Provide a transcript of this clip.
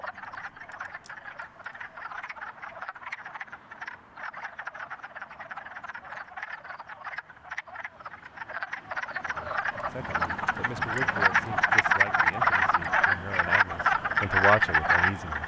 Secondly, that Mr. Woodfield seems to dislike the intimacy between her and Agnes, and to watch her with uneasiness.